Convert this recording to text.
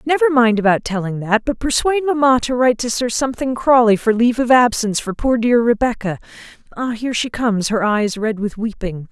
Never mind about telling that, but persuade Mamma to write to Sir Something Crawley for leave of absence for poor dear Rebecca. Ah, here she comes, her eyes red with weeping.